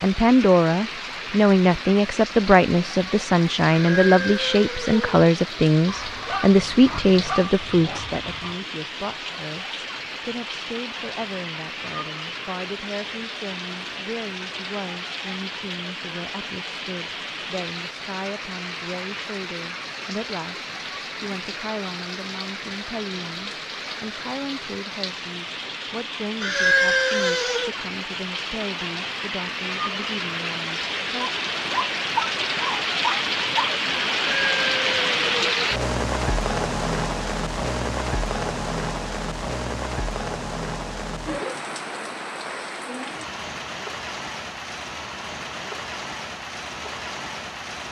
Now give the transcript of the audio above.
And Pandora, knowing nothing except the brightness of the sunshine and the lovely shapes and colors of things, and the sweet taste of the fruits that Epimetheus brought to her, could have stayed forever in that garden, far the carefree thing really he was when he came to where Atlas stood, bearing the sky upon his weary shoulders. And at last he went to Chiron on the mountain Pelion, and Chiron told Heracles what journey he would have to make to come to the Hesperides, the daughter of the Evening Land.